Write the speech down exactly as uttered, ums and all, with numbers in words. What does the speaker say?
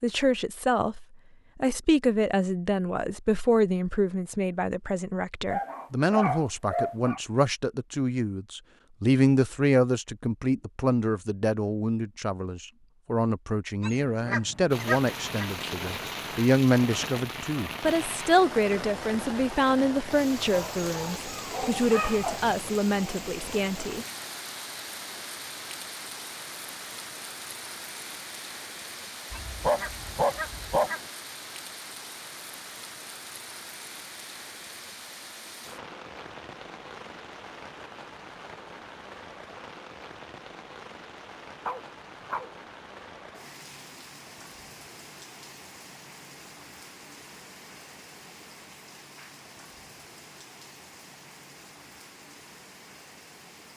The church itself, I speak of it as it then was, before the improvements made by the present rector. The men on horseback at once rushed at the two youths, leaving the three others to complete the plunder of the dead or wounded travellers. For on approaching nearer, instead of one extended figure, the young men discovered two. But a still greater difference would be found in the furniture of the rooms, which would appear to us lamentably scanty.